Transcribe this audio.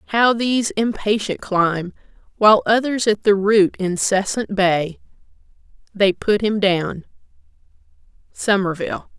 How these impatient climb, while others at the root incessant bay. They put him down. Somerville.